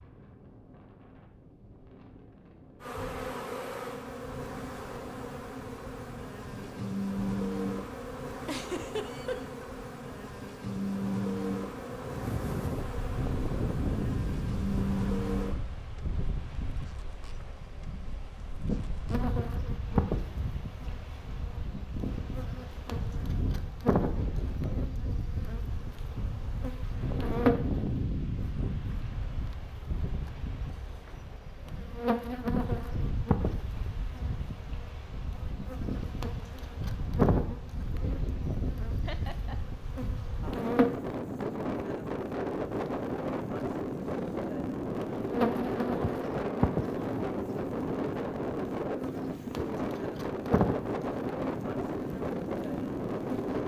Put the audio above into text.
(no speech)